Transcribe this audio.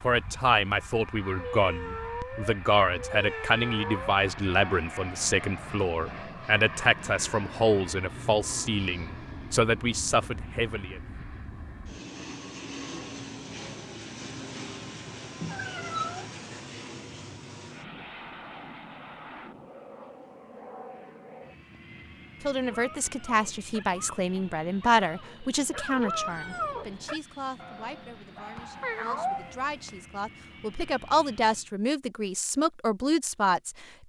For a time, I thought we were gone. The guards had a cunningly devised labyrinth on the second floor and attacked us from holes in a false ceiling, so that we suffered heavily. Children avert this catastrophe by exclaiming bread and butter, which is a counter-charm. And cheesecloth wiped over the varnish and polished with a dry cheesecloth will pick up all the dust, remove the grease, smoked or blued spots,